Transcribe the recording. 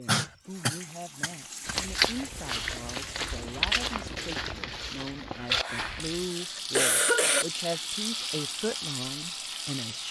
who we have met. On the inside part, the latter is figure known as the blue wolf, which has teeth a foot long and a